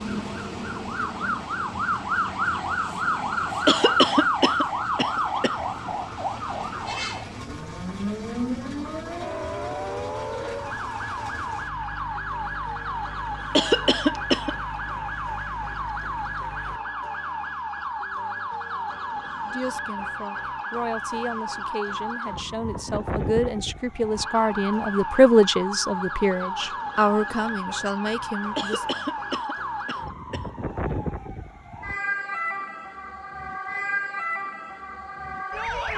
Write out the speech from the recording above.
Deerskin Frog. Royalty on this occasion had shown itself a good and scrupulous guardian of the privileges of the peerage. Our coming shall make him